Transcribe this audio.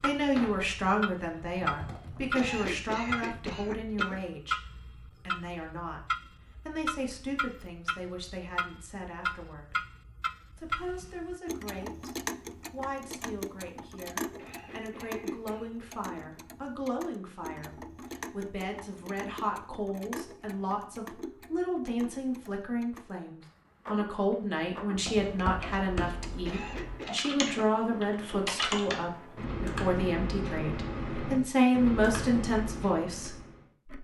I know you are stronger than they are, because you are strong enough to hold in your rage, and they are not. And they say stupid things they wish they hadn't said afterward. Suppose there was a great, wide steel grate here, and a great glowing fire, with beds of red-hot coals and lots of little dancing, flickering flames. On a cold night, when she had not had enough to eat, she would draw the red footstool up before the empty grate and say in the most intense voice,